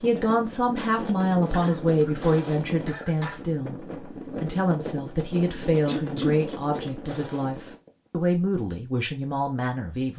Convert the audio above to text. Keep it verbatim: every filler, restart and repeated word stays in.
He had gone some half-mile upon his way before he ventured to stand still and tell himself that he had failed in the great object of his life. Away moodily, wishing him all manner of evil.